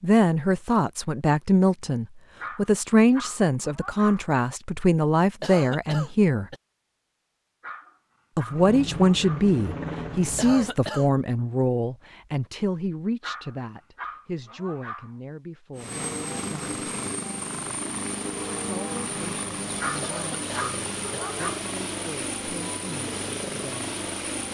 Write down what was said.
Then her thoughts went back to Milton, with a strange sense of the contrast between the life there and here. Of what each one should be, he sees the form and role, and till he reach to that, his joy can ne'er be full.